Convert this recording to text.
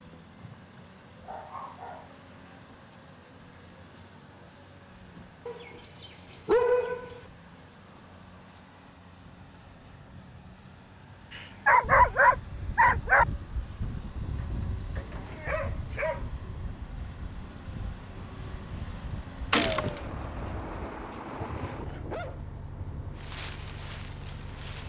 (no speech)